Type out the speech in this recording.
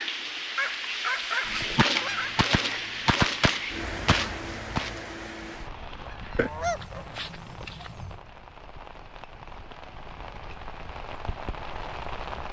(no speech)